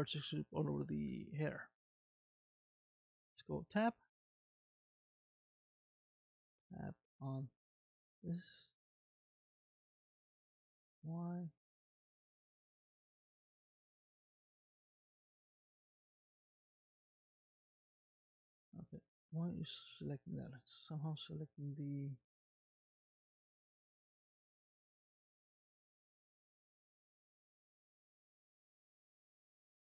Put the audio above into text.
soup all over the hair. Let's go tap on this. Y. Okay, why are you selecting that? It's somehow selecting the